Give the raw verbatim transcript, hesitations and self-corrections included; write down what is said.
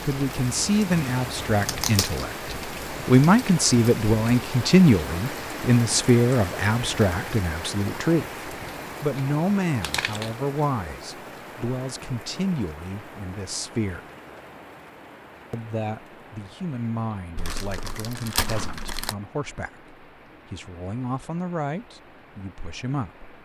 Could we conceive an abstract intellect? We might conceive it dwelling continually in the sphere of abstract and absolute truth. But no man, however wise, dwells continually in this sphere. That the human mind is like a drunken peasant on horseback. He's rolling off on the right, you push him up.